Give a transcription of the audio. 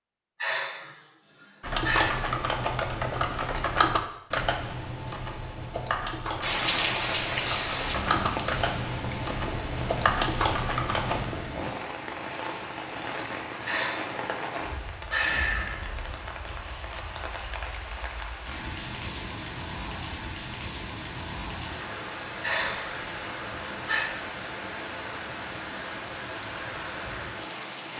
(no speech)